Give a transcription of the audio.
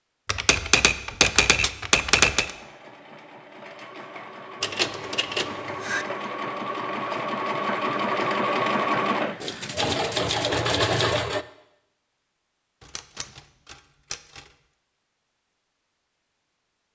(no speech)